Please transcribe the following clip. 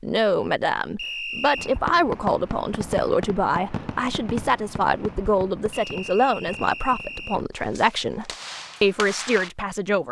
No, madame. But if I were called upon to sell or to buy, I should be satisfied with the gold of the settings alone as my profit upon the transaction. Pay for a steerage passage over.